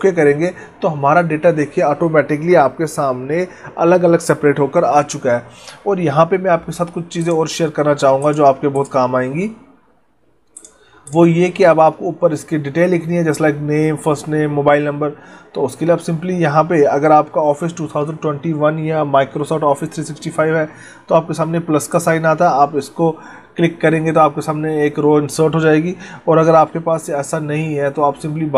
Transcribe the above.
करेंगे तो हमारा डेटा देखिए ऑटोमेटिकली आपके सामने अलग अलग सेपरेट होकर आ चुका है। और यहाँ पे मैं आपके साथ कुछ चीज़ें और शेयर करना चाहूँगा जो आपके बहुत काम आएंगी। वो ये कि अब आपको ऊपर इसकी डिटेल लिखनी है, जैसे like name, first name, mobile number. तो उसके लिए आप सिंपली यहाँ पे अगर आपका ऑफिस 2021 या माइक्रोसॉफ्ट ऑफिस 365 है तो आपके सामने प्लस का साइन आता है, आप इसको क्लिक करेंगे तो आपके सामने एक रो इंसर्ट हो जाएगी। और अगर आपके पास ऐसा नहीं है तो आप सिंपली